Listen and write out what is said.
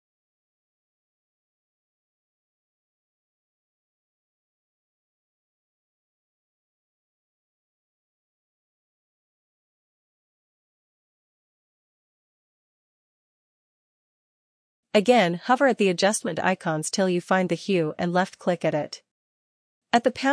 Again, hover at the adjustment icons till you find the hue and left-click at it. At the